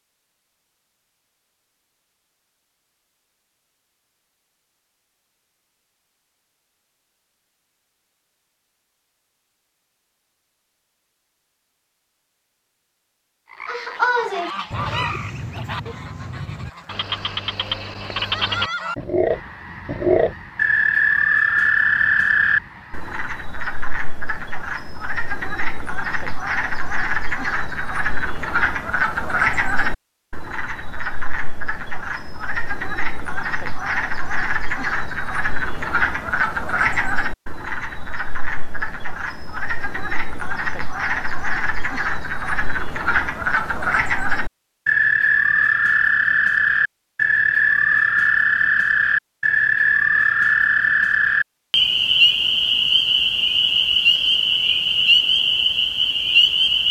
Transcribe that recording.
(no speech)